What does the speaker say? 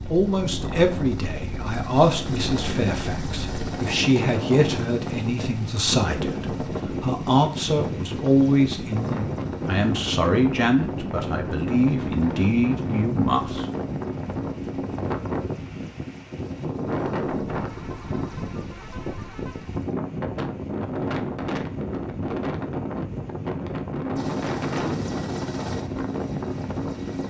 Almost every day I asked Mrs. Fairfax if she had yet heard anything decided. Her answer was always in the "I am sorry, Janet, but I believe indeed you must."